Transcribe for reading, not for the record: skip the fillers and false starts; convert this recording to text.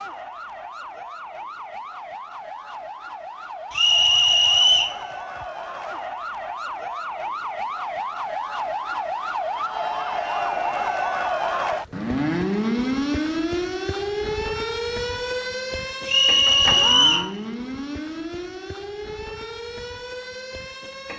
(no speech)